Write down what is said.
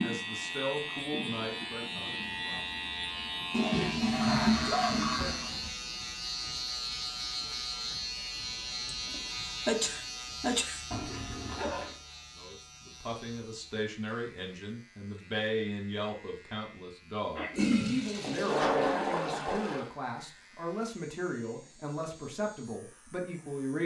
as the still, cool night went on. The puffing of a stationary engine and the bay and yelp of countless dogs. Evils thereof in the superior class are less material and less perceptible, but equally real.